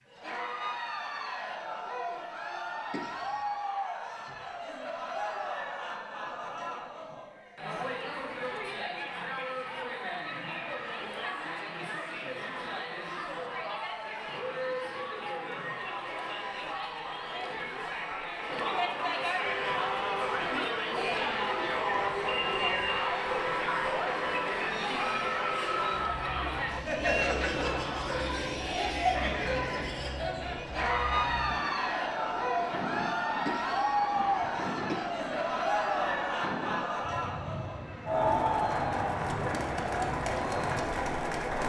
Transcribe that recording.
(no speech)